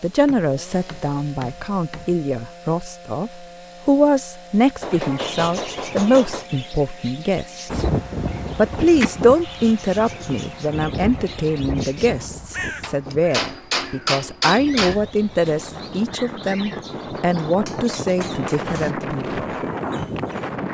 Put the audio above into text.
The general sat down by Count Ilya Rostov, who was, next to himself, the most important guest. "But please don't interrupt me when I'm entertaining the guests," said Vera, "because I know what interests each of them and what to say to different people."